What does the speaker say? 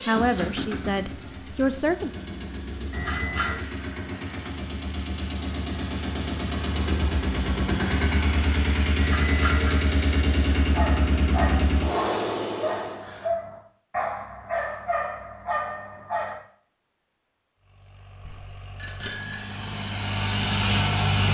However, she said, "Your servant."